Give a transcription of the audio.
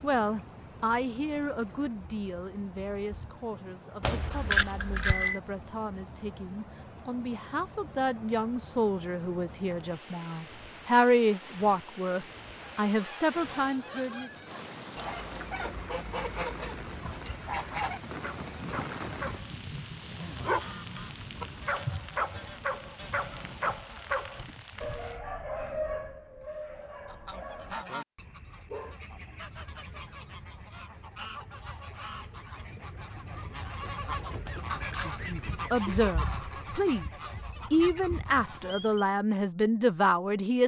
Well, I hear a good deal in various quarters of the trouble Mademoiselle Le Breton is taking on behalf of that young soldier who was here just now, Harry Warkworth. I have several times heard you. Observe, please. Even after the lamb has been devoured, he is